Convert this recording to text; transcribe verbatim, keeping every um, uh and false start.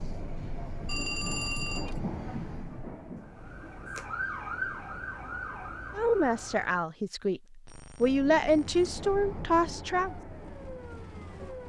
"Oh, Master Owl," he squeaked. "Will you let in two storm-tossed traps?"